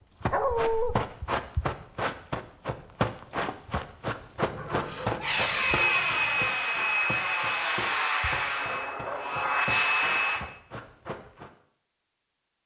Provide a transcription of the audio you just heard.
(no speech)